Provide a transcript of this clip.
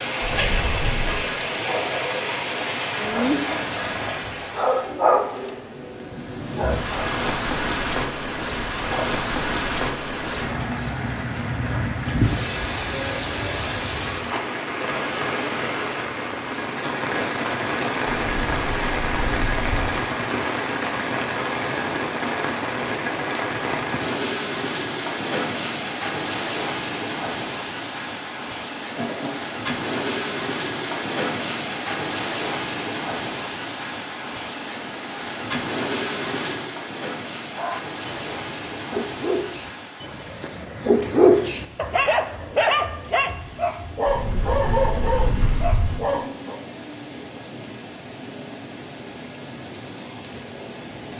(no speech)